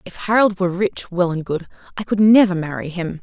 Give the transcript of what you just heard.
If Harold were rich, well and good. I could never marry him.